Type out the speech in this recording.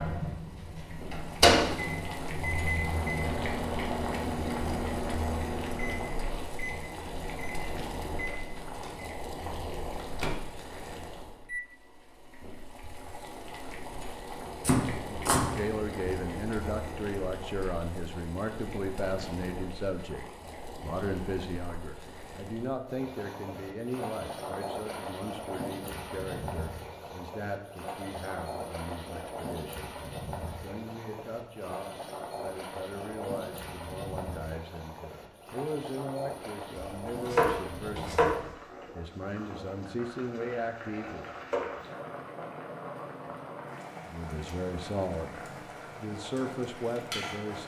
Gaylor gave an introductory lecture on his remarkably fascinating subject, modern physiography. I do not think there can be any less priceless demonstrative character as that which we have on these expeditions. It's going to be a tough job, but it's better realized the more one dives into it. He was intellectual, omnivorous adversity. His mind is unceasingly active. It is very solid. The surface wet but very